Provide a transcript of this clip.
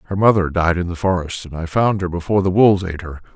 Her mother died in the forest, and I found her before the wolves ate her.